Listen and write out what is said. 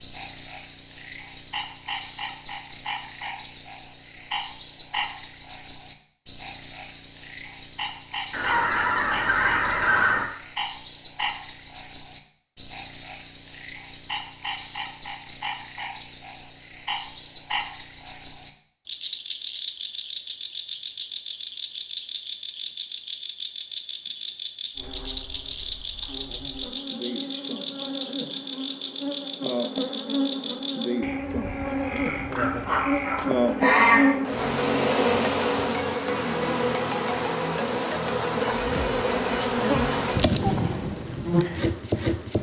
(no speech)